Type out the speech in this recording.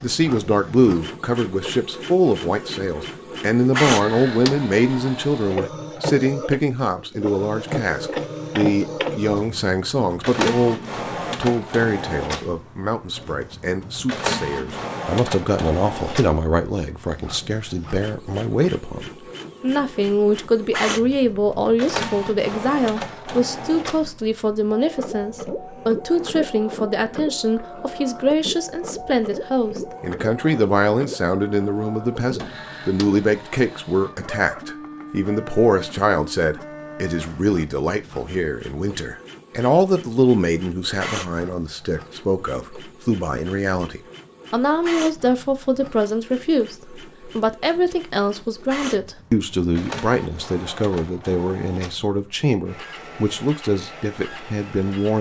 The sea was dark blue, covered with ships full of white sails, and in the barn old women, maidens, and children were sitting, picking hops into a large cask. The young sang songs, but the old told fairy tales of mountain sprites and soothsayers. I must have gotten an awful hit on my right leg, for I can scarcely bear my weight upon it. Nothing which could be agreeable or useful to the exile was too costly for the munificence, or too trifling for the attention of his gracious and splendid host. In the country, the violins sounded in the room of the peasant. The newly baked cakes were attacked. Even the poorest child said, "It is really delightful here in winter." And all that the little maiden who sat behind on the stick spoke of flew by in reality. An army was therefore for the present refused, but everything else was granted. Used to the brightness, they discovered that they were in a sort of chamber which looked as if it had been worn